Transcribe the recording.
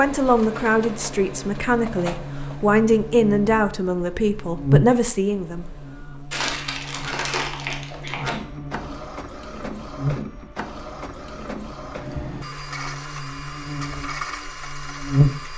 went along the crowded streets mechanically, winding in and out among the people, but never seeing them.